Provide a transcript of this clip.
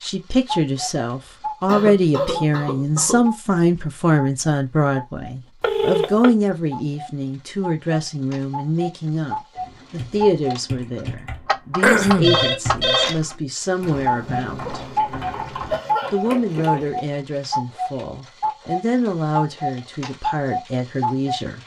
She pictured herself already appearing in some fine performance on Broadway, of going every evening to her dressing room and making up. The theaters were there. These agencies must be somewhere about. The woman wrote her address in full, and then allowed her to depart at her leisure.